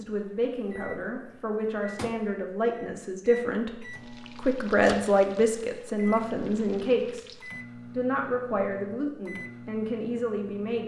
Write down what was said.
with baking powder, for which our standard of lightness is different, quick breads like biscuits and muffins and cakes do not require the gluten and can easily be made